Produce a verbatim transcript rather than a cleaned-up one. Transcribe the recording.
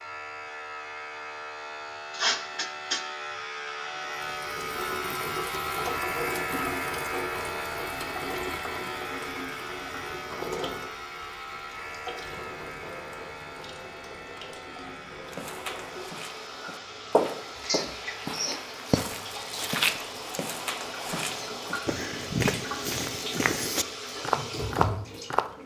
(no speech)